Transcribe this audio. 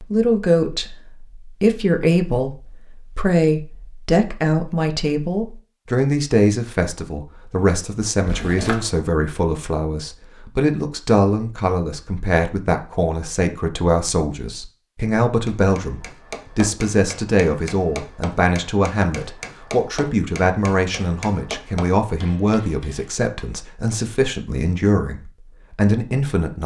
Little goat, if you're able, pray, deck out my table. During these days of festival, the rest of the cemetery is also very full of flowers, but it looks dull and colourless compared with that corner sacred to our soldiers. King Albert of Belgium, dispossessed today of his all and banished to a hamlet, what tribute of admiration and homage can we offer him worthy of his acceptance and sufficiently enduring? And an infinite